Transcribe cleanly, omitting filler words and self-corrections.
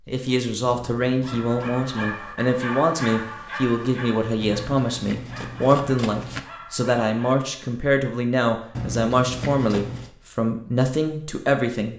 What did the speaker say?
If he is resolved to reign, he won't want me, and if he wants me, he will give me what he has promised me, warmth and life, so that I march comparatively now, as I marched formerly, from nothing to everything.